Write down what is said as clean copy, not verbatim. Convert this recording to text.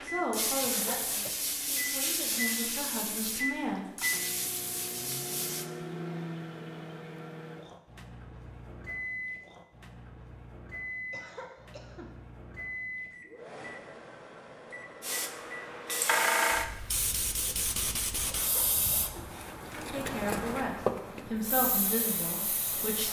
So, follow that. With her husband's command. Take care of the rest, himself invisible, which